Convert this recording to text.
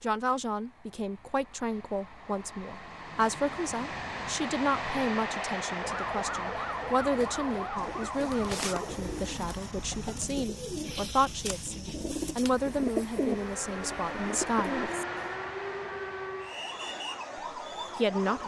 Jean Valjean became quite tranquil once more. As for Cosette, she did not pay much attention to the question whether the chimney pot was really in the direction of the shadow which she had seen, or thought she had seen, and whether the moon had been in the same spot in the sky. He had not